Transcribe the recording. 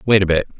Wait a bit.